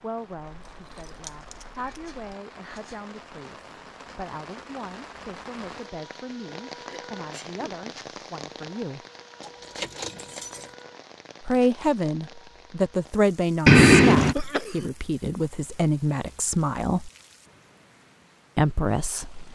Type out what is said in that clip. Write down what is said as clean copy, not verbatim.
"Well, well," he said at last, "have your way and cut down the trees. But out of one, they shall make a bed for me, and out of the other, one for you." "Pray heaven that the thread may not snap," he repeated with his enigmatic smile. "Empress,"